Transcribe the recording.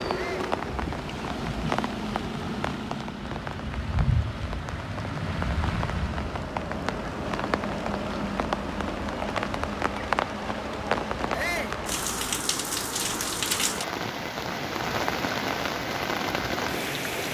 (no speech)